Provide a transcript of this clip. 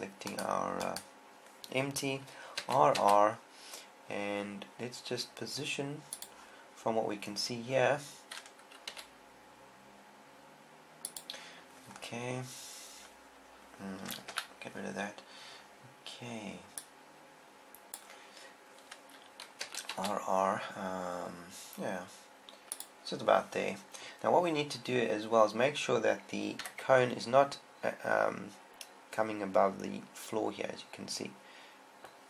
selecting our empty RR, and let's just position from what we can see here. Okay, get rid of that. Okay, RR, yeah, it's just about there. Now what we need to do as well is make sure that the cone is not coming above the floor here, as you can see.